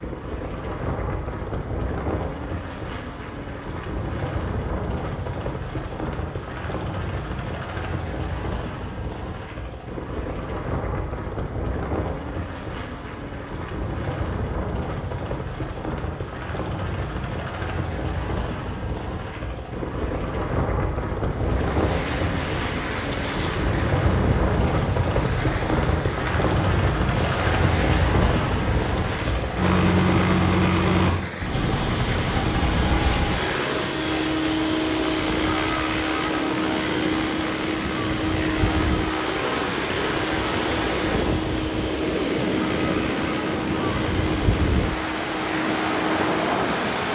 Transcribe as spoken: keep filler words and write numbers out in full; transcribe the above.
(no speech)